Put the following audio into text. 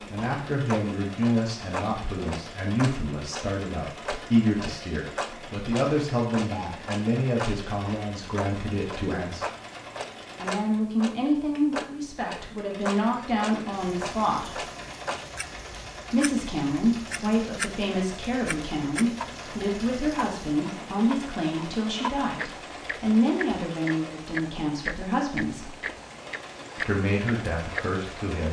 And after him, reviewists and optimists and euphemists started up, eager to steer. But the others held them back, and many of his comrades granted it to answer. A man looking anything but respect would have been knocked down on the spot. Mrs. Cameron, wife of the famous Caribou Cameron, lived with her husband on his claim till she died, and many other women lived in the camps with their husbands. Her made her death first to him